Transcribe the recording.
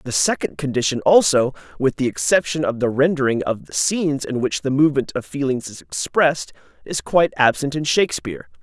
The second condition also, with the exception of the rendering of the scenes in which the movement of feelings is expressed, is quite absent in Shakespeare.